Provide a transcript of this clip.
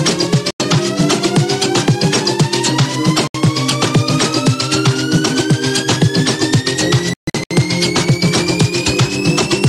(no speech)